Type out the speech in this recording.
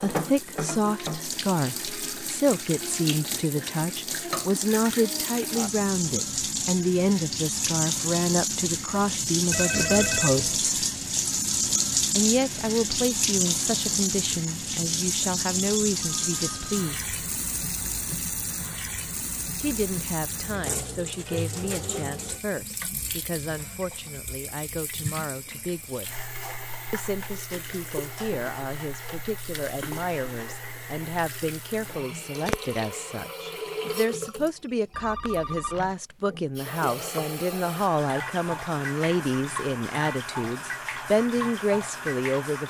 A thick, soft scarf, silk it seemed to the touch, was knotted tightly rounded, and the end of the scarf ran up to the crossbeam above the bedposts. And yet I will place you in such a condition as you shall have no reason to be displeased. She didn't have time, so she gave me a chance first, because unfortunately I go tomorrow to Bigwood. Disinterested people here are his particular admirers, and have been carefully selected as such. There's supposed to be a copy of his last book in the house, and in the hall I come upon ladies in attitudes, bending gracefully over the